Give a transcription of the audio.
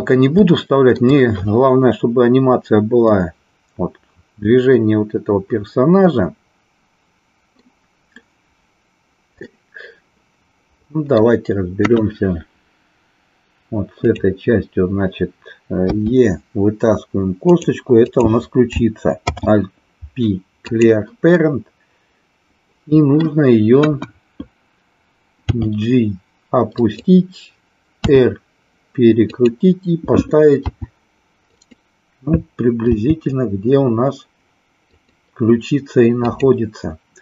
Не буду вставлять, мне главное, чтобы анимация была, вот, движение вот этого персонажа. Ну, давайте разберемся вот с этой частью. Значит, Е вытаскиваем косточку, это у нас ключица. Alt P Clear Parent. И нужно ее G опустить, R перекрутить и поставить, ну, приблизительно где у нас ключица и находится.